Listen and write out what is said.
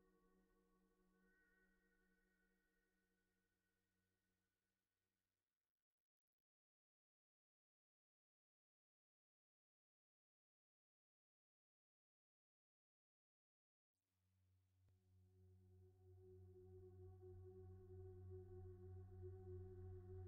(no speech)